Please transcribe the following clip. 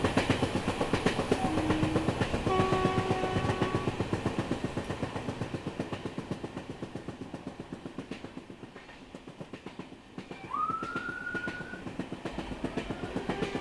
(no speech)